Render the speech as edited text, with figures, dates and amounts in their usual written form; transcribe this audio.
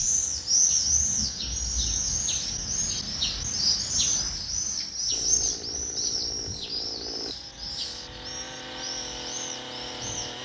(no speech)